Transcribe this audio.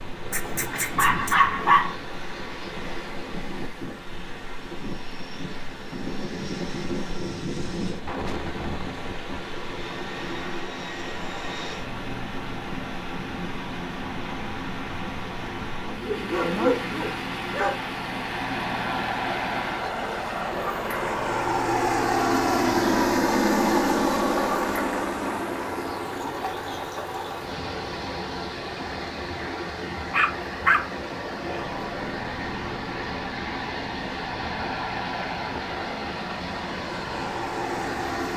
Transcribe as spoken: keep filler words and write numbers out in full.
(no speech)